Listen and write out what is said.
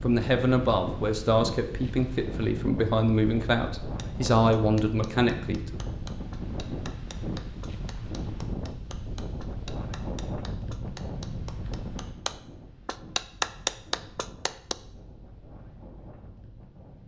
From the heaven above, where stars kept peeping fitfully from behind the moving clouds, his eye wandered mechanically to...